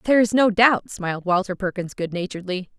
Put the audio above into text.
"There is no doubt," smiled Walter Perkins good-naturedly.